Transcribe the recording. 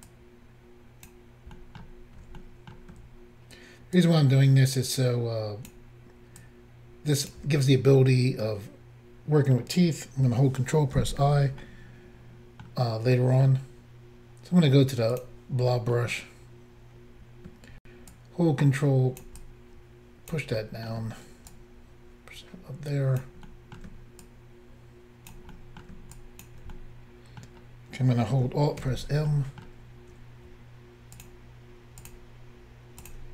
The reason why I'm doing this is so this gives the ability of working with teeth. I'm going to hold Control, press I later on. So I'm going to go to the blob brush, hold Control, push that down, push that up there. Okay, I'm going to hold Alt, press M.